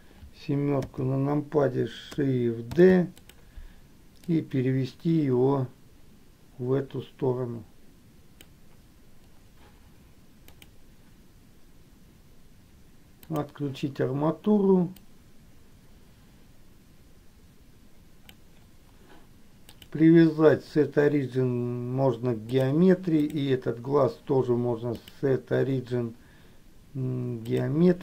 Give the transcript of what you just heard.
семерку на нампаде шире в D и перевести его в эту сторону. Отключить арматуру. Привязать Set Origin можно к геометрии, и этот глаз тоже можно Set Origin геометрии.